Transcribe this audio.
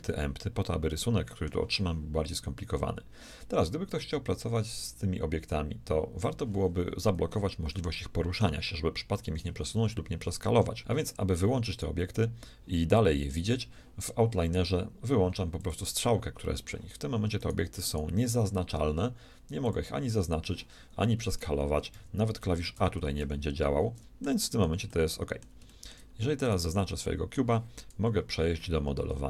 empty, po to, aby rysunek, który tu otrzymam, był bardziej skomplikowany. Teraz, gdyby ktoś chciał pracować z tymi obiektami, to warto byłoby zablokować możliwość ich poruszania się, żeby przypadkiem ich nie przesunąć lub nie przeskalować. A więc, aby wyłączyć te obiekty i dalej je widzieć, w Outlinerze wyłączam po prostu strzałkę, która jest przy nich. W tym momencie te obiekty są niezaznaczalne, nie mogę ich ani zaznaczyć, ani przeskalować, nawet klawisz A tutaj nie będzie działał, więc w tym momencie to jest OK. Jeżeli teraz zaznaczę swojego cube'a, mogę przejść do modelowania.